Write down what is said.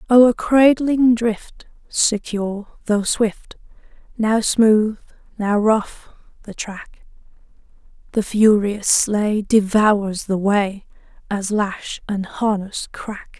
O'er cradling drift, secure though swift, now smooth, now rough the track, the furious sleigh devours the way as lash and harness crack.